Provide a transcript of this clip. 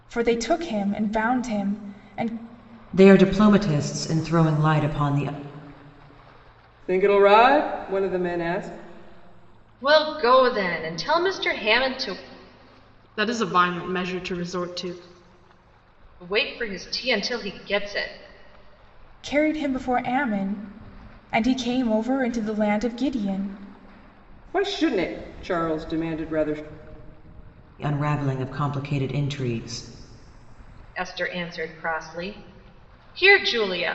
for they took him and bound him, and... They are diplomatists in throwing light upon the... Think it'll ride? One of the men asked. Well, go then, and tell Mr. Hammond to... That is a violent measure to resort to. Wait for his tea until he gets it. Carried him before Ammon, and he came over into the land of Gideon. Why shouldn't it? Charles demanded rather... The unraveling of complicated intrigues. Esther answered crossly. Here, Julia,